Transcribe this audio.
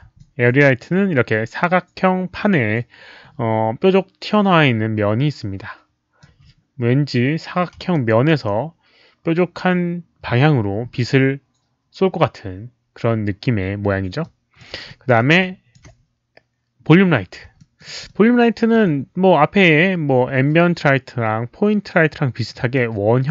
에어리라이트는 이렇게 사각형 판에 뾰족 튀어나와 있는 면이 있습니다. 왠지 사각형 면에서 뾰족한 방향으로 빛을 쏠 것 같은 그런 느낌의 모양이죠. 그 다음에 볼륨 라이트. 볼륨 라이트는 앞에 앰비언트 라이트랑 포인트 라이트랑 비슷하게 원형